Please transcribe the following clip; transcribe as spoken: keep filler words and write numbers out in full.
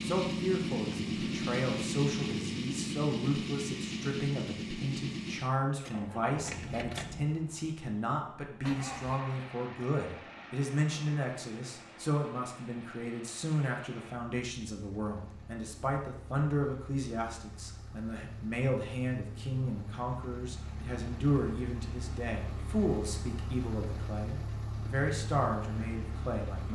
So fearful is the betrayal of social disease, so ruthless its stripping of the painted charms from vice, that its tendency cannot but be strongly for good. It is mentioned in Exodus, so it must have been created soon after the foundations of the world. And despite the thunder of ecclesiastics and the mailed hand of king and conquerors, it has endured even to this day. Fools speak evil of the clay. The very stars are made of clay like